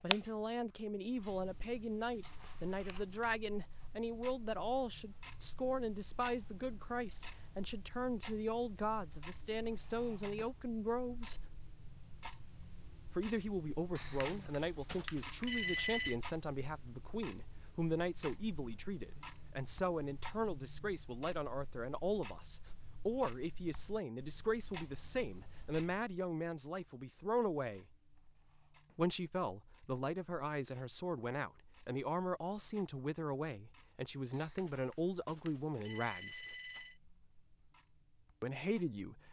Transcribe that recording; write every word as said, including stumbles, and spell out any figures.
But into the land came an evil and a pagan knight, the Knight of the Dragon, and he willed that all should scorn and despise the good Christ, and should turn to the old gods of the standing stones and the oaken groves. For either he will be overthrown, and the knight will think he is truly the champion sent on behalf of the queen, whom the knight so evilly treated, and so an eternal disgrace will light on Arthur and all of us. Or, if he is slain, the disgrace will be the same, and the mad young man's life will be thrown away." When she fell, the light of her eyes and her sword went out, and the armour all seemed to wither away, and she was nothing but an old ugly woman in rags. "And hated you,